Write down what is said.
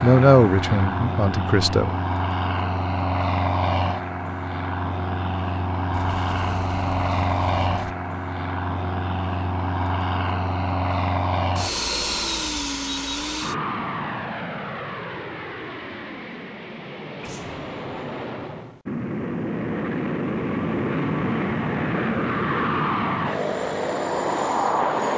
No, no, returned Monte Cristo.